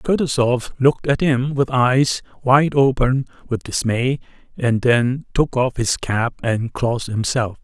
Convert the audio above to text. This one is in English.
Kutuzov looked at him with eyes wide open with dismay, and then took off his cap and crossed himself.